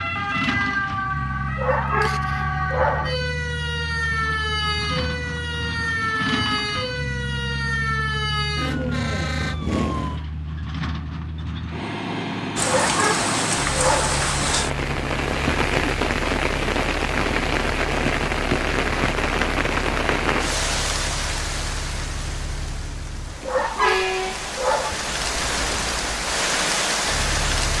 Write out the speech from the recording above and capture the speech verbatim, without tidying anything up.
(no speech)